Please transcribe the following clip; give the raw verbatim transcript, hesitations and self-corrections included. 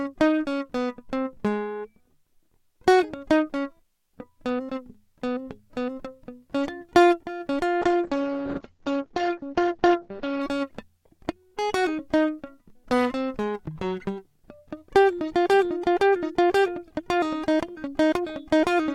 (no speech)